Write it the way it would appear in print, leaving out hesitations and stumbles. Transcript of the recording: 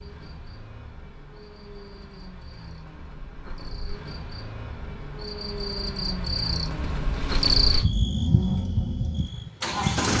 (no speech)